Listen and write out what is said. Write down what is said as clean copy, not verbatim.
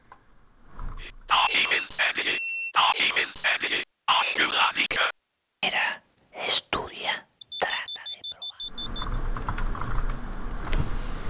Estudia, trata de probar.